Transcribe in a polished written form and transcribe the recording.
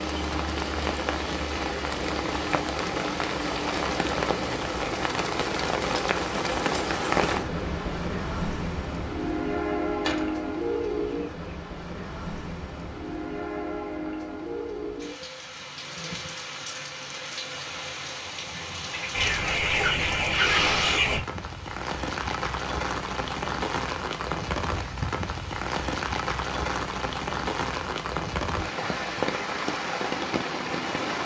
(no speech)